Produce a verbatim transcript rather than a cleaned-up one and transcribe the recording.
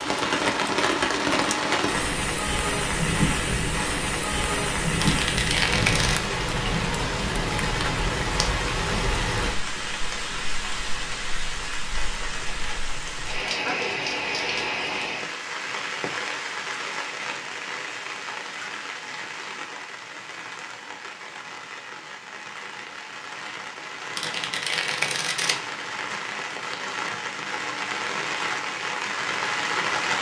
(no speech)